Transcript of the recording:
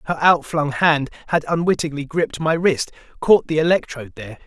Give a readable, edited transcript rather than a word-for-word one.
Her outflung hand had unwittingly gripped my wrist, caught the electrode there,